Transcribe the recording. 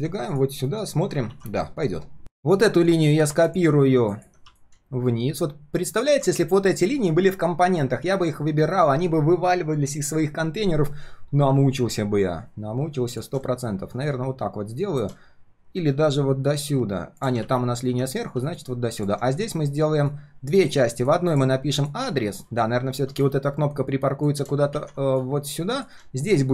Двигаем вот сюда, смотрим. Да, пойдет. Вот эту линию я скопирую вниз. Вот представляете, если бы вот эти линии были в компонентах, я бы их выбирал, они бы вываливались из своих контейнеров. Намучился бы я. Намучился 100%. Наверное, вот так вот сделаю. Или даже вот до сюда. А нет, там у нас линия сверху, значит вот до сюда. А здесь мы сделаем две части. В одной мы напишем адрес. Да, наверное, все-таки вот эта кнопка припаркуется куда-то вот сюда. Здесь будет